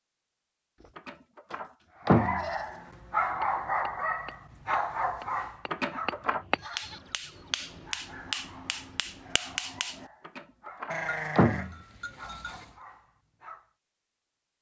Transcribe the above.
(no speech)